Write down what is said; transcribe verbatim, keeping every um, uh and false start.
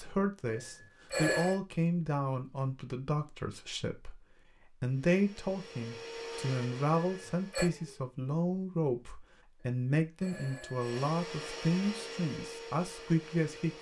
heard this, they all came down onto the doctor's ship, and they told him to unravel some pieces of long rope and make them into a lot of thin strings as quickly as he